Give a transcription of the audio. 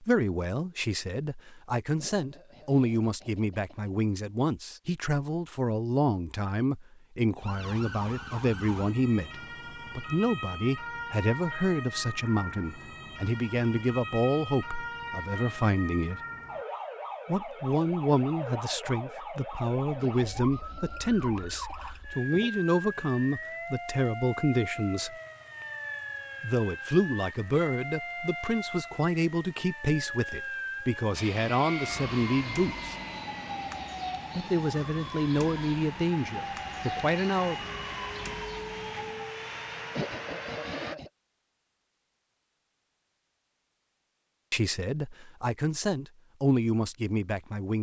"Very well," she said, "I consent, only you must give me back my wings at once." He travelled for a long time, inquiring about it of every one he met, but nobody had ever heard of such a mountain, and he began to give up all hope of ever finding it. What one woman had the strength, the power, the wisdom, the tenderness to meet and overcome the terrible conditions? Though it flew like a bird, the prince was quite able to keep pace with it, because he had on the 7-league boots. But there was evidently no immediate danger for quite an hour. She said, "I consent, only you must give me back my wings."